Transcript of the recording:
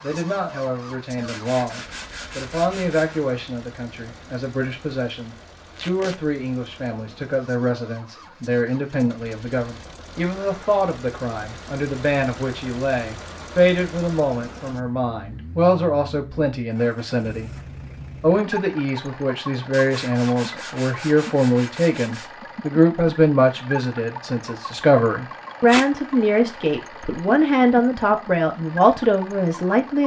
They did not, however, retain them long, but upon the evacuation of the country as a British possession, 2 or 3 English families took up their residence there independently of the government. Even the thought of the crime, under the ban of which he lay, faded for the moment from her mind. Whales are also plenty in their vicinity. Owing to the ease with which these various animals were here formerly taken, the group has been much visited since its discovery. Ran to the nearest gate, put one hand on the top rail, and vaulted over as lightly